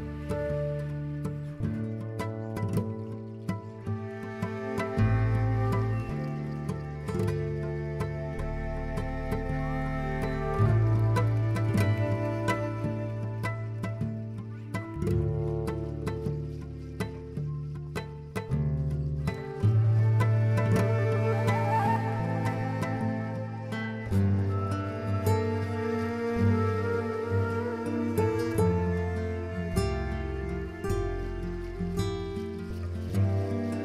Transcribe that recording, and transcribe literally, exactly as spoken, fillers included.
(no speech)